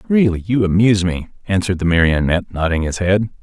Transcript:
"Really, you amuse me," answered the Marionette, nodding his head.